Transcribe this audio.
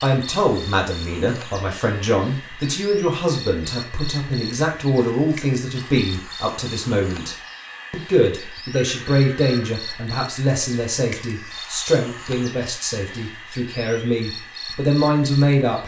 I am told, Madam Mina, by my friend John, that you and your husband have put up in exact order all things that have been up to this moment. Good that they should brave danger and perhaps lessen their safety, strength being the best safety, through care of me. But their minds were made up,